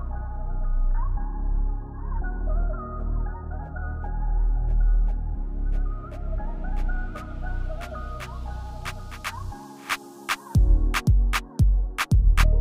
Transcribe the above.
(no speech)